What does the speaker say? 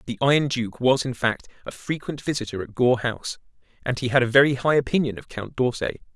The Iron Duke was in fact a frequent visitor at Gore House, and he had a very high opinion of Count d'Orsay.